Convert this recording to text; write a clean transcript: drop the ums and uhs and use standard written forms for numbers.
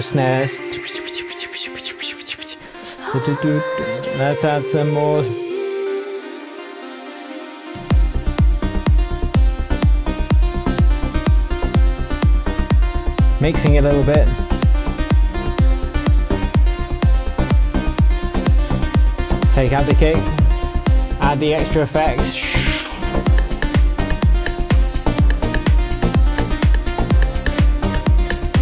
Nest. Let's add some more. Mixing it a little bit. Take out the kick. Add the extra effects.